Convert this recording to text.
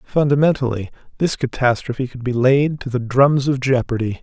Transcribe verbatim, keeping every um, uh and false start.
Fundamentally, this catastrophe could be laid to the drums of jeopardy.